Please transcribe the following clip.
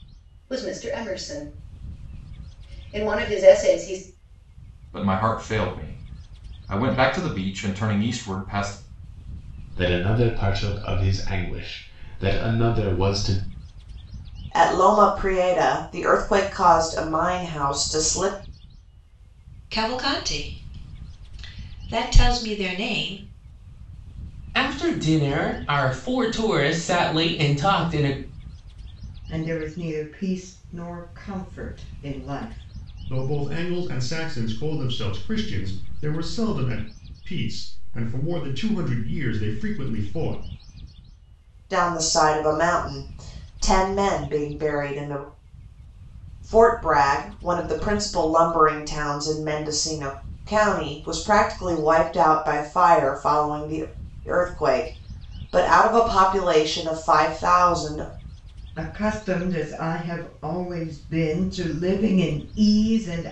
was Mr. Emerson. In one of his essays, But my heart failed me. I went back to the beach and turning eastward past... That another partook of his anguish, that another was to... At Loma Prieta, the earthquake caused a mine house to slip. Cavalcanti. That tells me their name. After dinner, our 4 tourists sat late and talked in a... And there was neither peace nor comfort in life. Though both Angles and Saxons called themselves Christians, they were seldom at peace, and for more than 200 years they frequently fought. Down the side of a mountain, 10 men being buried in the... Fort Bragg, one of the principal lumbering towns in Mendocino County, was practically wiped out by fire following the earthquake, but out of a population of 5,000... Accustomed as I have always been to living in ease and